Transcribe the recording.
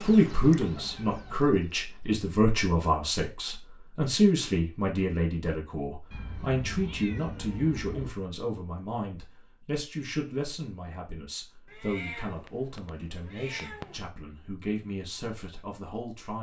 Fully prudence, not courage, is the virtue of our sex. And seriously, my dear Lady Delacour, I entreat you not to use your influence over my mind, lest you should lessen my happiness, though you cannot alter my determination." The chaplain, who gave me a surfeit of the whole trial,